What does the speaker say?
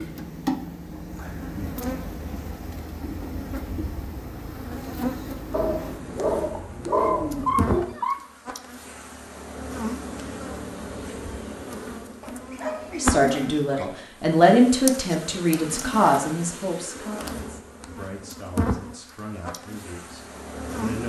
Sergeant Doolittle, and led him to attempt to read its cause in his host's eyes. Bright stars that sprung out from roots, and a